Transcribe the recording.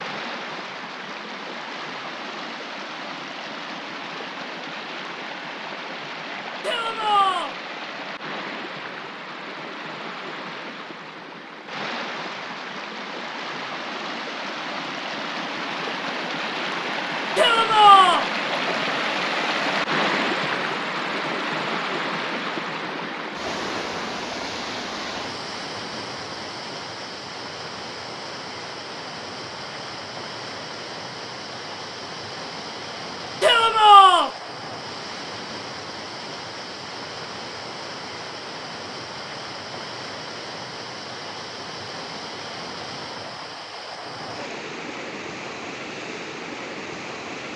(no speech)